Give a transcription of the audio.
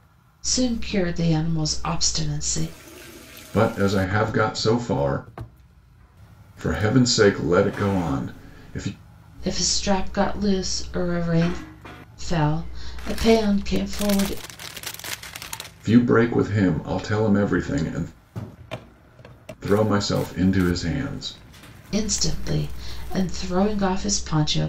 soon cured the animal's obstinacy. But as I have got so far, for heaven's sake, let it go on. If a strap got loose or a rein fell, a peon came forward. If you break with him, I'll tell him everything and throw myself into his hands. Instantly, and throwing off his poncho,